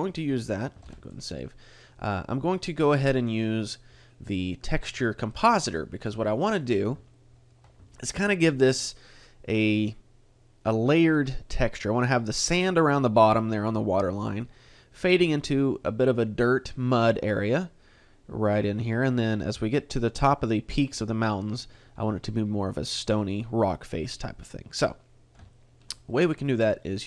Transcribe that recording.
going to use that. Go ahead and save. I'm going to go ahead and use the texture compositor, because what I want to do is kind of give this a layered texture. I want to have the sand around the bottom there on the water line, fading into a bit of a dirt mud area right in here, and then as we get to the top of the peaks of the mountains, I want it to be more of a stony rock face type of thing. So the way we can do that is